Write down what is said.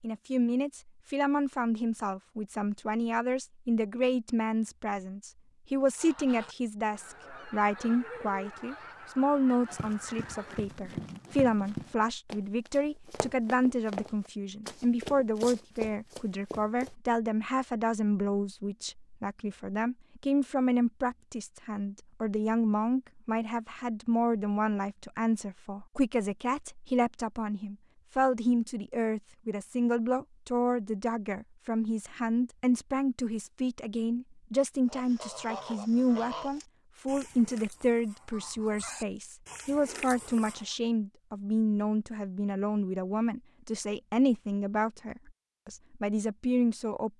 In a few minutes, Philemon found himself, with some 20 others, in the great man's presence. He was sitting at his desk, writing, quietly, small notes on slips of paper. Philemon, flushed with victory, took advantage of the confusion, and before the worthy pair could recover, dealt them 6 blows which, luckily for them, came from an unpracticed hand, or the young monk might have had more than one life to answer for. Quick as a cat, he leapt upon him, felled him to the earth with a single blow, tore the dagger from his hand, and sprang to his feet again, just in time to strike his new weapon full into the third pursuer's face. He was far too much ashamed of being known to have been alone with a woman to say anything about her. By disappearing so openly